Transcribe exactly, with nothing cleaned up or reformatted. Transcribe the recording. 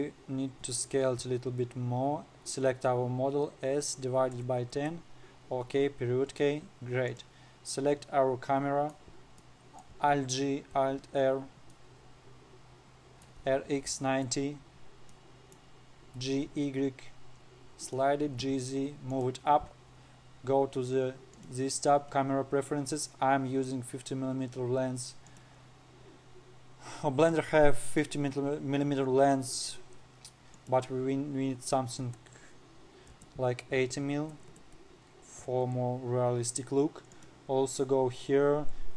We need to scale it a little bit more. Select our model S divided by ten. OK, period K. Great. Select our camera. Alt G, Alt R. R X ninety. G Y. Slide it. G Z. Move it up. Go to the this tab, camera preferences. I'm using fifty millimeter lens. Our Blender have fifty millimeter lens, but we need something like eighty mil for more realistic look. Also go here,